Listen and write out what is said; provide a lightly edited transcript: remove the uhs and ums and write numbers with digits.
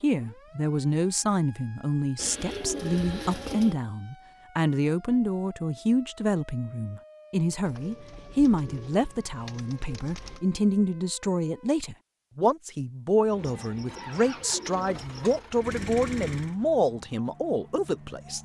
Here there was no sign of him, only steps leading up and down, and the open door to a huge developing room. In his hurry, he might have left the towel in the paper, intending to destroy it later. Once he boiled over and with great strides walked over to Gordon and mauled him all over the place.